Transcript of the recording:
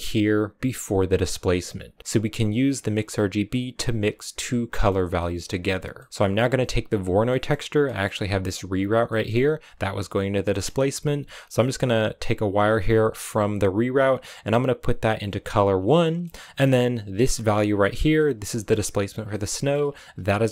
here before the displacement. So we can use the MixRGB to mix two color values together. So I'm now going to take the Voronoi texture. I actually have this reroute right here that was going to the displacement. So I'm just going to take a wire here from the reroute and I'm going to put that into color 1. And then this value right here, this is the displacement for the snow. That is